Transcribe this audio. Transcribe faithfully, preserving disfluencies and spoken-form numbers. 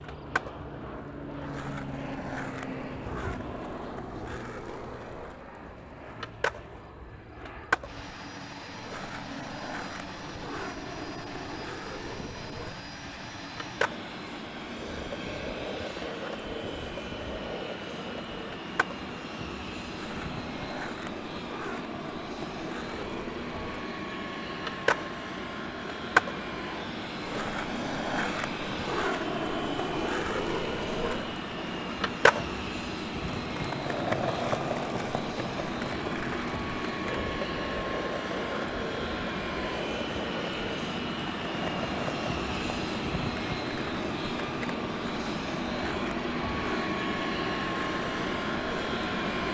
(no speech)